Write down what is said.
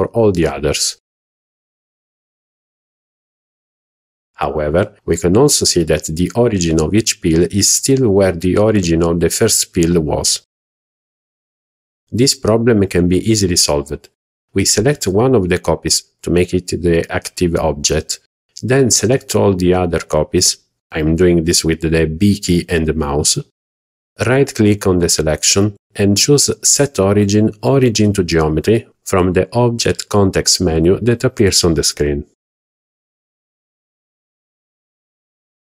for all the others. However, we can also see that the origin of each pill is still where the origin of the first pill was. This problem can be easily solved. We select one of the copies to make it the active object, then select all the other copies. I'm doing this with the B key and the mouse. Right-click on the selection and choose Set Origin to Geometry from the Object Context menu that appears on the screen.